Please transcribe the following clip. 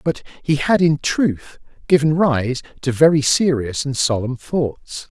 but he had in truth given rise to very serious and solemn thoughts.